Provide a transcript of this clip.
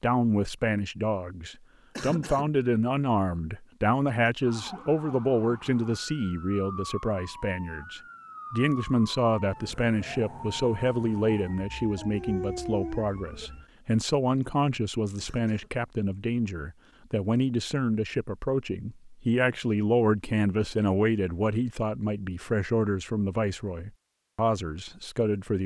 Down with Spanish dogs. Dumbfounded and unarmed, down the hatches, over the bulwarks into the sea reeled the surprised Spaniards. The Englishmen saw that the Spanish ship was so heavily laden that she was making but slow progress, and so unconscious was the Spanish captain of danger that when he discerned a ship approaching, he actually lowered canvas and awaited what he thought might be fresh orders from the viceroy. Hawsers scudded for the